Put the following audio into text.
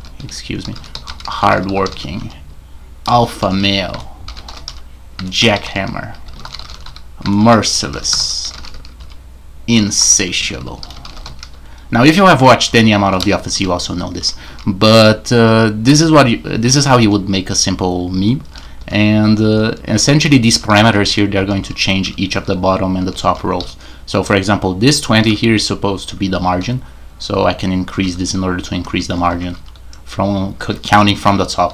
hardworking, alpha male, jackhammer, merciless, insatiable. Now, if you have watched any amount of The Office, you also know this. But this is how you would make a simple meme, and essentially these parameters here, they're going to change each of the bottom and the top rows. So, for example, this 20 here is supposed to be the margin, so I can increase this in order to increase the margin from counting from the top.